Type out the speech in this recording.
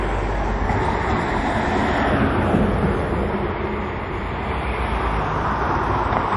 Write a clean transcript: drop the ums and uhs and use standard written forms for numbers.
(no speech)